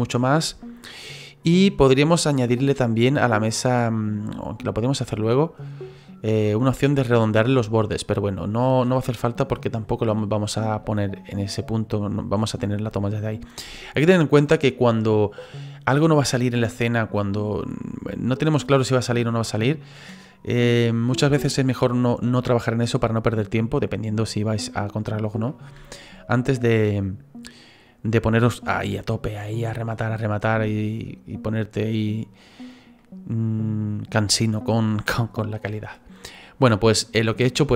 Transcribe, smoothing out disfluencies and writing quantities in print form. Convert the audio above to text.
mucho más. Y podríamos añadirle también a la mesa, aunque lo podemos hacer luego, una opción de redondear los bordes. Pero bueno, no va a hacer falta porque tampoco lo vamos a poner en ese punto. Vamos a tener la toma desde ahí. Hay que tener en cuenta que cuando algo no va a salir en la escena, cuando no tenemos claro si va a salir o no va a salir, muchas veces es mejor no trabajar en eso para no perder tiempo, dependiendo si vais a contrarreloj o no, antes de poneros ahí a tope, ahí a rematar y ponerte ahí cansino con la calidad. Bueno, pues lo que he hecho, pues